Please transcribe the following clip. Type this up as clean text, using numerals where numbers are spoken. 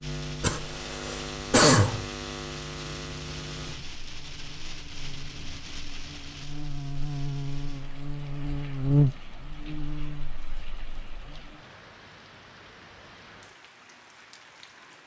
(no speech)